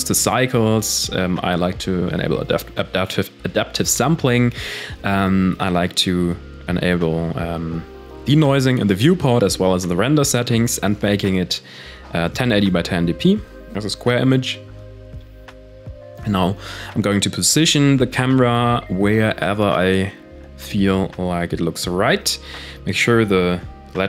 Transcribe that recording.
to cycles. I like to enable adaptive sampling. I like to enable denoising in the viewport as well as in the render settings, and making it 1080 by 1080p as a square image. And now I'm going to position the camera wherever I feel like it looks right. Make sure the LED